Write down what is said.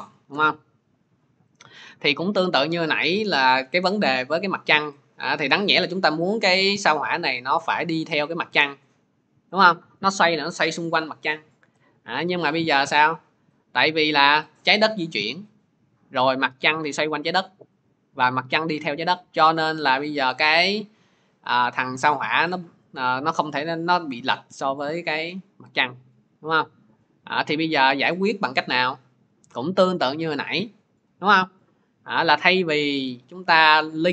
đúng không? Thì cũng tương tự như hồi nãy là cái vấn đề với cái mặt trăng, thì đáng nhẽ là chúng ta muốn cái sao hỏa này nó phải đi theo cái mặt trăng, đúng không? Nó xoay xung quanh mặt trăng. Nhưng mà bây giờ sao? Tại vì là trái đất di chuyển, rồi mặt trăng thì xoay quanh trái đất, và mặt trăng đi theo trái đất, cho nên là bây giờ cái thằng sao hỏa nó không thể, nó bị lệch so với cái mặt trăng, đúng không? Thì bây giờ giải quyết bằng cách nào? Cũng tương tự như hồi nãy, đúng không? Là thay vì chúng ta